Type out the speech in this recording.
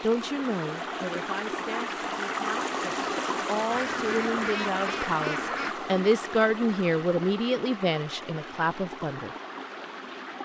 Don't you know that if I stand all Suleyman bin Daud's palace, and this garden here would immediately vanish in a clap of thunder.